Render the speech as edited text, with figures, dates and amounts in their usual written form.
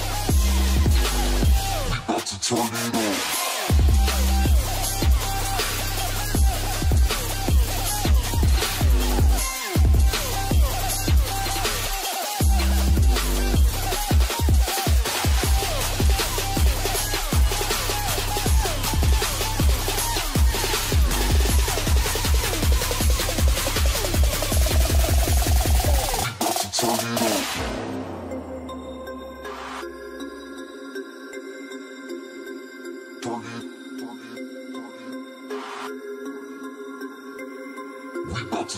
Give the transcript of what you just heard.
About to turn it on. We about to